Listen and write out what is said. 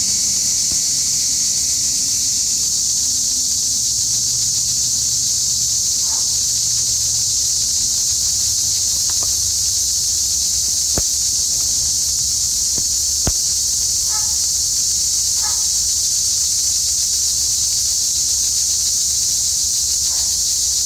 (no speech)